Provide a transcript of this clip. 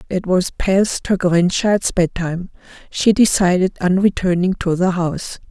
It was past her grandchild's bedtime. She decided on returning to the house.